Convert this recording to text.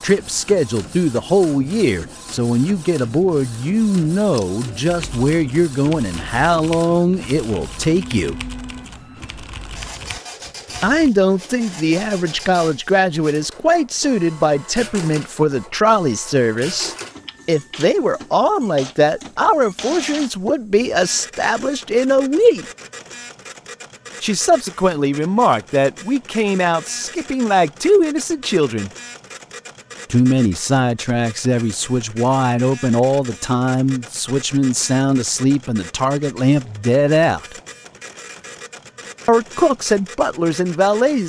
Trips scheduled through the whole year, so when you get aboard, you know just where you're going and how long it will take you. I don't think the average college graduate is quite suited by temperament for the trolley service. If they were all like that, our fortunes would be established in a week. She subsequently remarked that we came out skipping like two innocent children. Too many sidetracks, every switch wide open all the time, switchmen sound asleep and the target lamp dead out. Our cooks and butlers and valets